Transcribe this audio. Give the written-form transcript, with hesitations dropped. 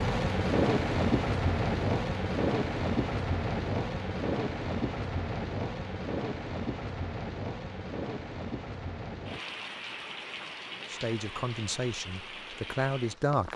Stage of condensation, the cloud is dark.